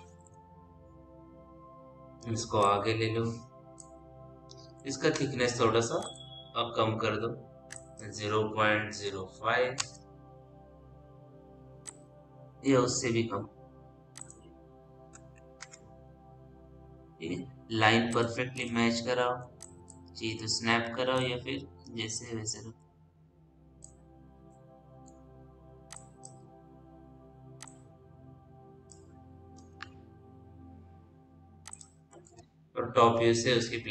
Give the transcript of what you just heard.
इसको आगे ले लो, इसका थिकनेस थोड़ा सा अब कम कर दो 0.05 या उससे भी कम। ठीक है, लाइन परफेक्टली मैच कराओ, चाहिए तो स्नैप कराओ या फिर जैसे वैसे रखो। और टॉप व्यू से उसकी